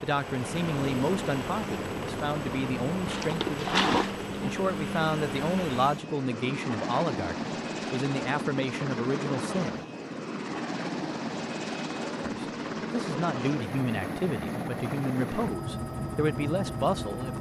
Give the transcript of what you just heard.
The doctrine seemingly most unpopular was found to be the only strength of the people. In short, we found that the only logical negation of oligarchy was in the affirmation of original sin. This is not due to human activity, but to human repose. There would be less bustle if